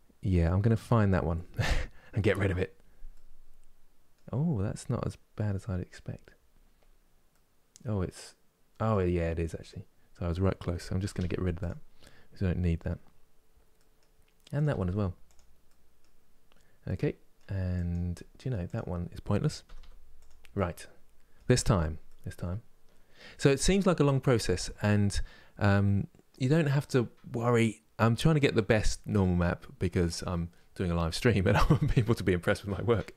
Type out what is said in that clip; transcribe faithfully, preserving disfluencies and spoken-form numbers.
Yeah, I'm going to find that one and get rid of it. Oh, that's not as bad as I'd expect. Oh, it's... Oh, yeah, it is actually. So I was right close. So I'm just going to get rid of that because I don't need that. And that one as well. Okay, and do you know, that one is pointless. Right, this time, this time. So it seems like a long process, and um, you don't have to worry. I'm trying to get the best normal map because I'm doing a live stream and I want people to be impressed with my work.